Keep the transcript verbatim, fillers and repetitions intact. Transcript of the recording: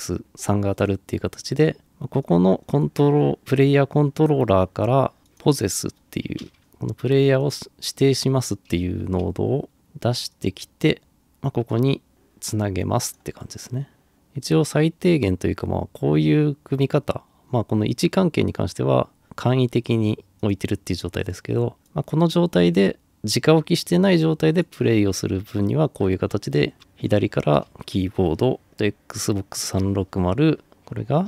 スさんが当たるっていう形で、ここのコントロプレイヤーコントローラーからポゼスっていうこのプレイヤーを指定しますっていうノードを出してきて、まあ、ここにつなげますって感じですね。一応最低限というか、まあこういう組み方、まあこの位置関係に関しては簡易的に置いてるっていう状態ですけど、まあ、この状態で直置きしてない状態でプレイをする分にはこういう形で左からキーボードと エックスボックスさんびゃくろくじゅう、これが